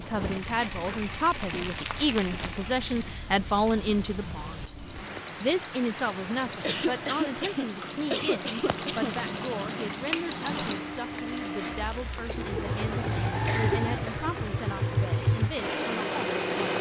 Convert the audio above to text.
coveting tadpoles and top-heavy with the eagerness of possession, had fallen into the pond. This in itself was nothing, but on attempting to sneak in by the back door, he had rendered a seductively bedabbled person into the hands of men, and had been promptly sent off to bed, and this on the whole was